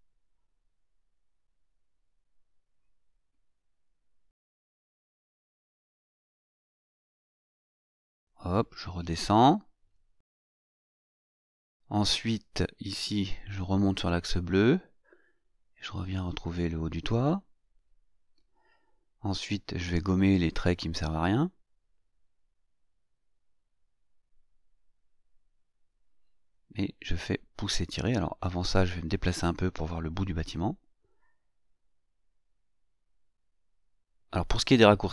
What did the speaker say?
Hop, je redescends. Ensuite, ici, je remonte sur l'axe bleu. Je reviens retrouver le haut du toit. Ensuite, je vais gommer les traits qui me servent à rien. Et je fais pousser-tirer. Alors avant ça, je vais me déplacer un peu pour voir le bout du bâtiment. Alors pour ce qui est des raccourcis,